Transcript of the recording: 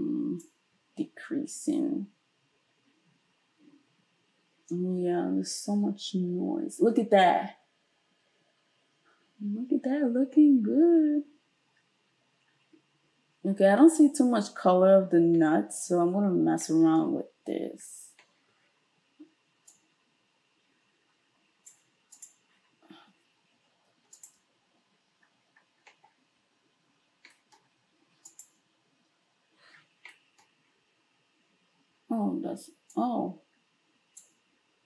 decreasing. Yeah, there's so much noise. Look at that. Look at that, looking good. Okay, I don't see too much color of the nuts, so I'm gonna mess around with this. Oh,